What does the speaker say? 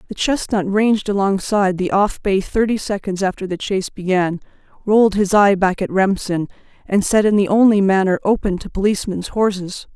The chestnut ranged alongside the off-bay 30 seconds after the chase began, rolled his eye back at Remsen, and said in the only manner open to policemen's horses,